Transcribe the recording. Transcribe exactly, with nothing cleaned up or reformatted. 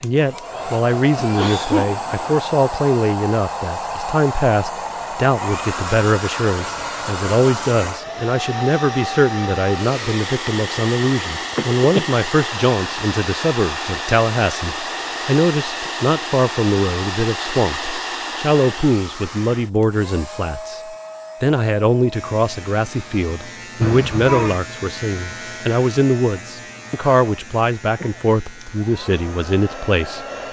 And yet, while I reasoned in this way, I foresaw plainly enough that, as time passed, doubt would get the better of assurance, as it always does, and I should never be certain that I had not been the victim of some illusion. On one of my first jaunts into the suburbs of Tallahassee, I noticed, not far from the road, a bit of swamp, shallow pools with muddy borders and flats. Then I had only to cross a grassy field in which meadowlarks were singing, and I was in the woods. The car which plies back and forth through the city was in its place,